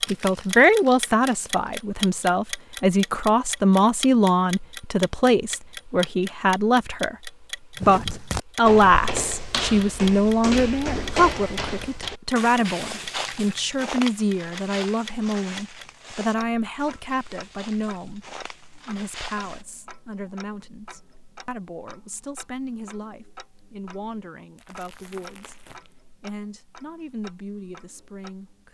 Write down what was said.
He felt very well satisfied with himself as he crossed the mossy lawn to the place where he had left her. But, alas, she was no longer there. Talk, little cricket, to Ratibor, and chirp in his ear that I love him only, but that I am held captive by the gnome in his palace under the mountains. Ratibor was still spending his life in wandering about the woods, and not even the beauty of the spring